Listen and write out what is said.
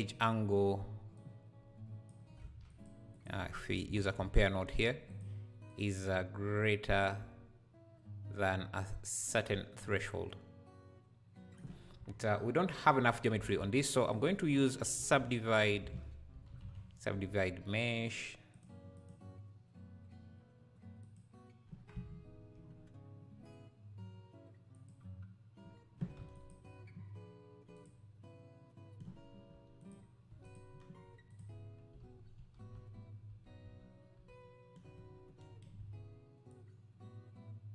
angle, if we use a compare node here, is greater than a certain threshold. We don't have enough geometry on this, so I'm going to use a subdivide mesh.